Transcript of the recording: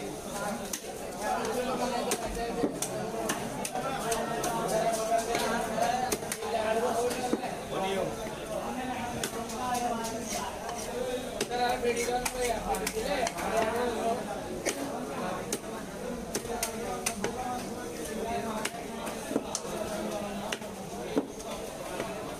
(no speech)